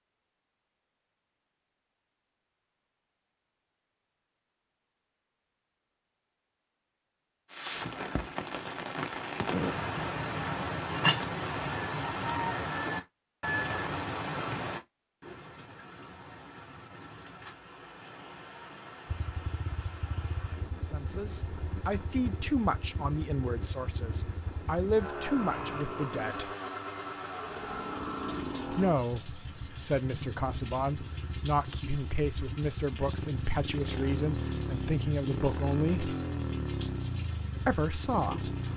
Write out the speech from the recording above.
Senses. I feed too much on the inward sources. I live too much with the dead. No, said Mr. Casaubon, not keeping pace with Mr. Brooks' impetuous reason and thinking of the book only. Ever saw.